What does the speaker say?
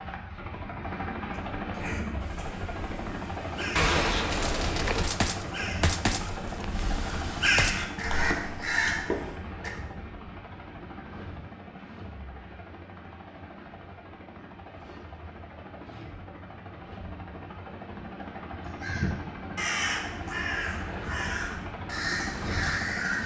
(no speech)